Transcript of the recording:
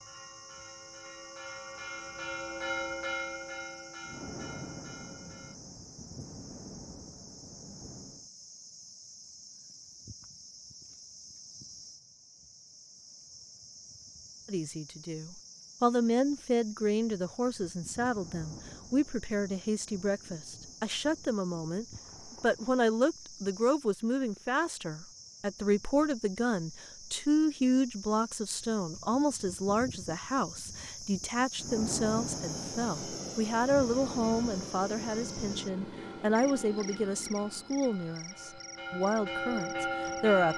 Easy to do. While the men fed grain to the horses and saddled them, we prepared a hasty breakfast. I shut them a moment, but when I looked, the grove was moving faster. At the report of the gun, 2 huge blocks of stone, almost as large as a house, detached themselves and fell. We had our little home, and Father had his pension, and I was able to get a small school near us. Wild currents. There are